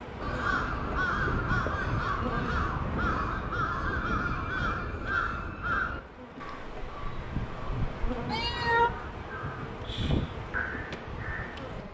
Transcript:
(no speech)